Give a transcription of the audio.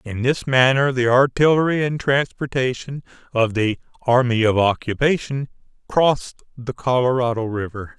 In this manner, the artillery and transportation of the Army of Occupation crossed the Colorado River.